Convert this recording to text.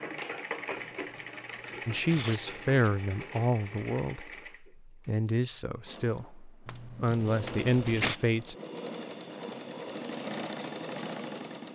And she was fairer than all the world, and is so still, unless the envious fates